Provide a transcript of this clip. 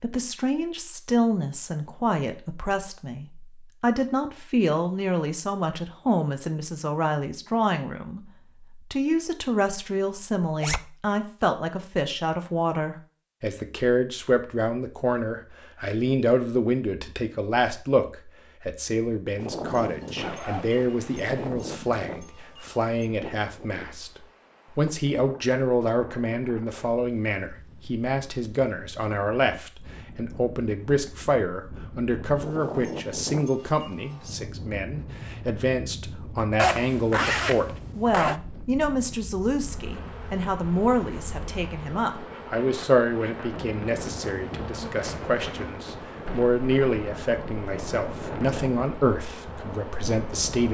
But the strange stillness and quiet oppressed me. I did not feel nearly so much at home as in Mrs. O'Reilly's drawing room. To use a terrestrial simile, I felt like a fish out of water. As the carriage swept round the corner, I leaned out of the window to take a last look at Sailor Ben's cottage, and there was the Admiral's flag flying at half-mast. Once he outgeneraled our commander in the following manner. He massed his gunners on our left and opened a brisk fire, under cover of which a single company, 6 men, advanced on that angle of the fort. Well, you know Mr. Zaluski and how the Morleys have taken him up. I was sorry when it became necessary to discuss questions more nearly affecting myself. Nothing on earth could represent the state